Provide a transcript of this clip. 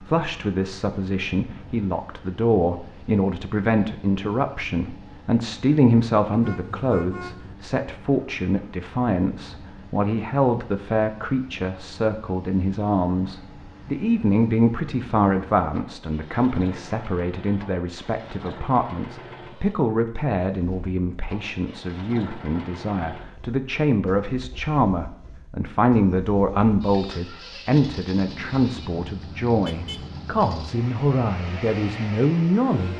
Flushed with this supposition, he locked the door, in order to prevent interruption, and stealing himself under the clothes, set fortune at defiance, while he held the fair creature circled in his arms. The evening being pretty far advanced, and the company separated into their respective apartments, Pickle repaired, in all the impatience of youth and desire, to the chamber of his charmer, and finding the door unbolted, entered in a transport of joy. "'Cause in Horai there is no knowledge